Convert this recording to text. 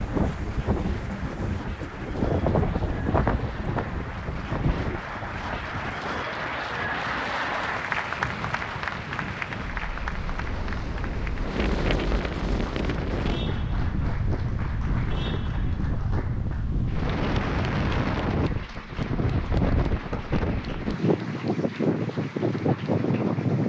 (no speech)